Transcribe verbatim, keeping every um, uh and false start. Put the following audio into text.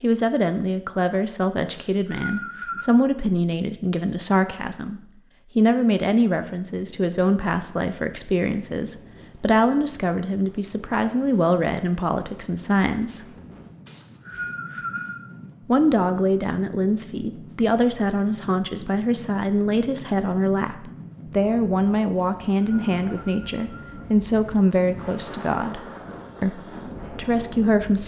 He was evidently a clever, self-educated man, somewhat opinionated and given to sarcasm. He never made any references to his own past life or experiences, but Alan discovered him to be surprisingly well-read in politics and science. One dog lay down at Lynn's feet, the other sat on his haunches by her side and laid his head on her lap. There one might walk hand in hand with nature, and so come very close to God. To rescue her from